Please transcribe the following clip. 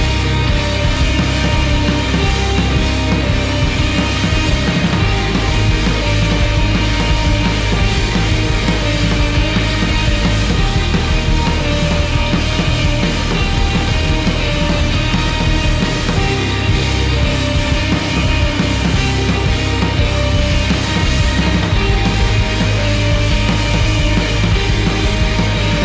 (no speech)